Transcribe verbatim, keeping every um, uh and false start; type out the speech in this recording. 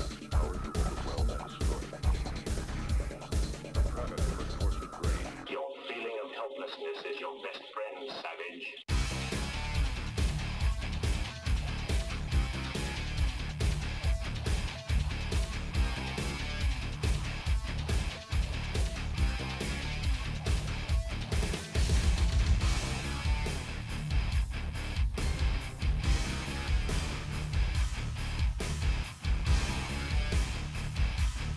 (no speech)